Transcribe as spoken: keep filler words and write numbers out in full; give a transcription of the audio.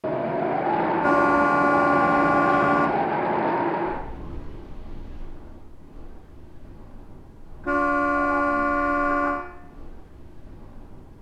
(no speech)